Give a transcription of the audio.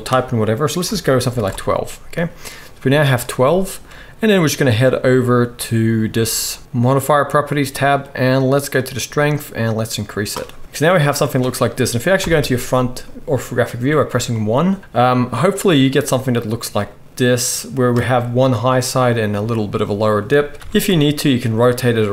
type in whatever. So let's just go with something like 12, okay? So we now have 12, and then we're just gonna head over to this modifier properties tab, and let's go to the strength and let's increase it. So now we have something that looks like this. And if you actually go into your front orthographic view by pressing 1, hopefully you get something that looks like this, where we have one high side and a little bit of a lower dip. If you need to, you can rotate it